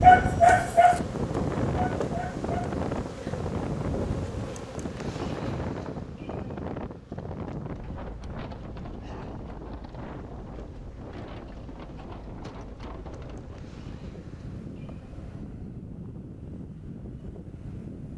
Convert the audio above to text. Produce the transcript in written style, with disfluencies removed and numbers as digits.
(no speech)